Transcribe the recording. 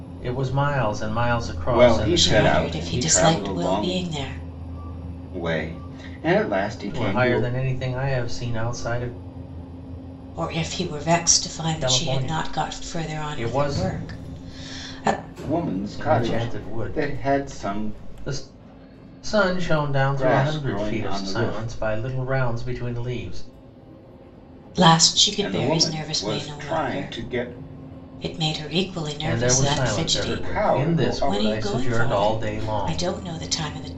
It was miles and miles across. Well, he set out. If he disliked Will being there. Way. And at last he came higher than anything I have seen outside of. Or if he were vexed to find that she had not got further on with her work. A woman's cottage that had some. The sun shone down through 100 feet of silence by little rounds between the leaves. Last she could bear his nervous way no longer. It made her equally nervous and fidgety. In this wood I sojourned all day long. I don't know the time of the